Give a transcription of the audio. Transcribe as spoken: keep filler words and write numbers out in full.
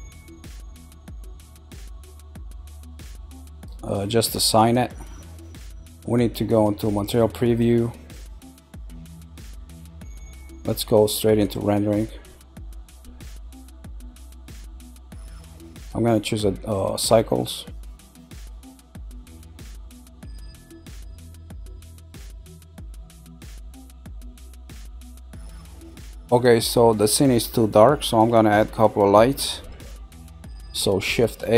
uh, just assign it. We need to go into material preview. Let's go straight into rendering. I'm going to choose a, uh, cycles. Okay, so the scene is too dark, so I'm going to add a couple of lights. So Shift A.